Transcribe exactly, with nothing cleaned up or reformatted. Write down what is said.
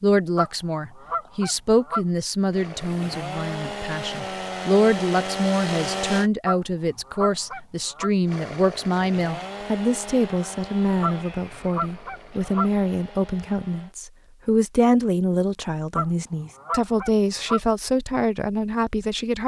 Lord Luxmore. He spoke in the smothered tones of violent passion. Lord Luxmore has turned out of its course the stream that works my mill. At this table sat a man of about forty, with a merry and open countenance, who was dandling a little child on his knees. Several days she felt so tired and unhappy that she could hardly